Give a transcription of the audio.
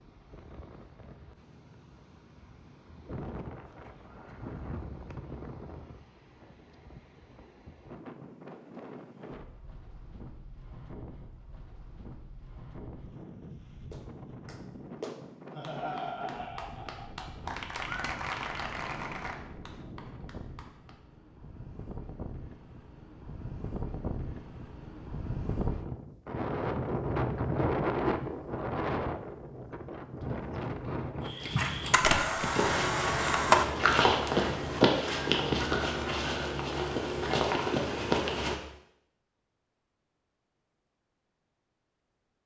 (no speech)